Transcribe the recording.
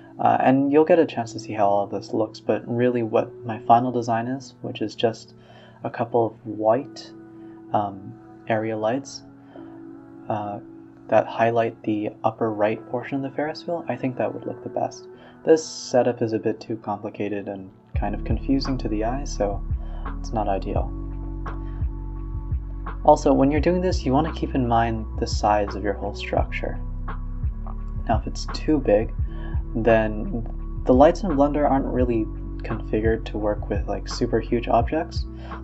And you'll get a chance to see how all of this looks, but really what my final design is, which is just a couple of white area lights that highlight the upper right portion of the Ferris wheel, I think that would look the best. This setup is a bit too complicated and kind of confusing to the eye, so it's not ideal. Also, when you're doing this, you want to keep in mind the size of your whole structure. Now, if it's too big, then the lights in Blender aren't really configured to work with like super huge objects.